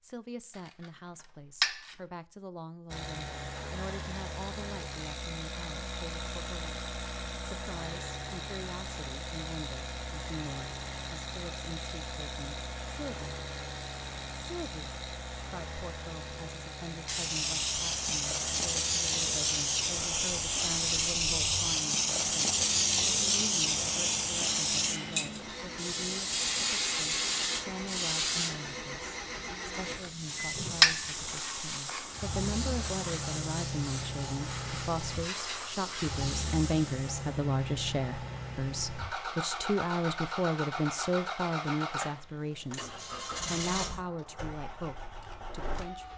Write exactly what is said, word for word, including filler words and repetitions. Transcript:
Sylvia sat in the house place, her back to the long low window, in order to have all the light the afternoon hours faded for her life. Surprise and curiosity and wonder and more as Philip's instinct opened. Sylvia! Sylvia! cried poor Philip as his offended cousin rushed past him and stole to the little bedroom where he heard the sound of the wooden bolt flying into the sink. The evening of the first direction had been read with mutiny, fiction, Samuel Ross and Miracles. Special of him caught Charlie's purposes too. But the number of letters that arrived among children, the fosters, shopkeepers, and bankers had the largest share, hers, which two hours before would have been so far beneath his aspirations, and now power to be like hope, to quench